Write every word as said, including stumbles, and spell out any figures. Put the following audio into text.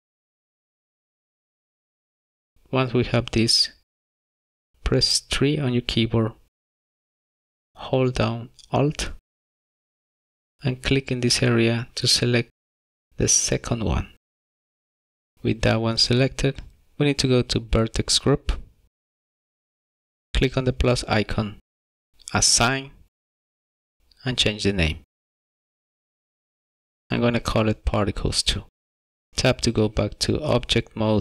Once we have this, press three on your keyboard, hold down Alt, and click in this area to select the second one. With that one selected, we need to go to Vertex Group, click on the plus icon, Assign, and change the name. I'm going to call it Particles two. Tap to go back to Object Mode